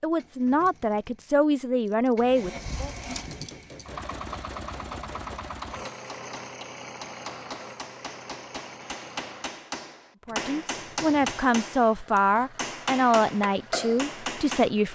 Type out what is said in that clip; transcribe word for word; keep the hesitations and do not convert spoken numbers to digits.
It was not that I could so easily run away with importance when I've come so far, and all at night too, to set you